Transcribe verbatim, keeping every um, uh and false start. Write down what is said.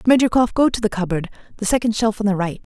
Made your cough go to the cupboard, the second shelf on the right.